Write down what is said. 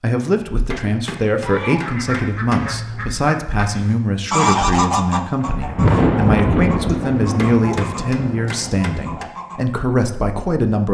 I have lived with the Tramps there for 8 consecutive months, besides passing numerous shorter periods in their company, and my acquaintance with them is nearly of 10 years standing, and caressed by quite a number